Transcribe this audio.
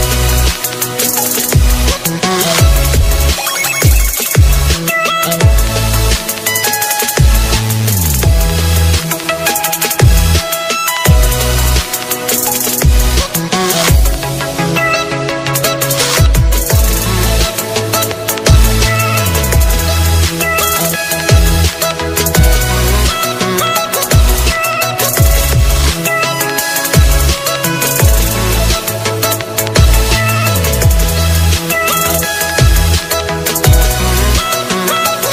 (no speech)